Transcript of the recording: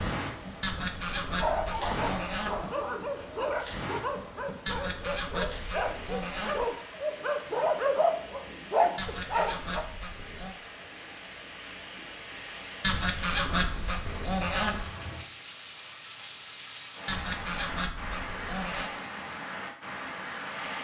(no speech)